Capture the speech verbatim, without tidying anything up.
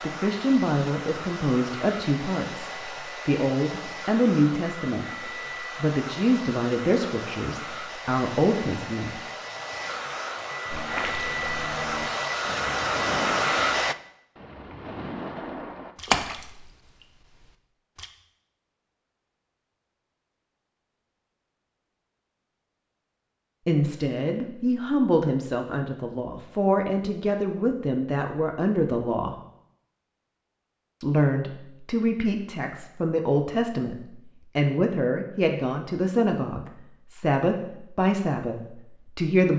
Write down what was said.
The Christian Bible is composed of two parts, the Old and the New Testament. But the Jews divided their scriptures, our Old Testament, Instead, he humbled himself under the law, for and together with them that were under the law learned to repeat texts from the Old Testament, and with her he had gone to the synagogue, Sabbath by Sabbath, to hear the